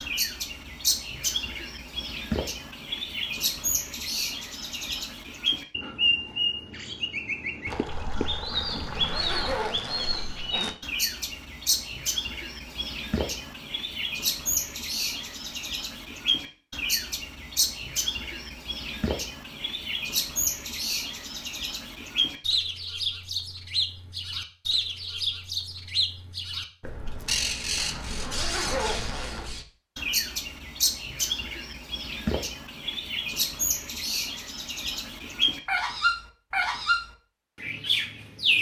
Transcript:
(no speech)